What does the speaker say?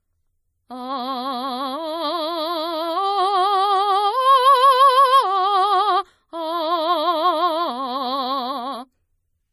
(no speech)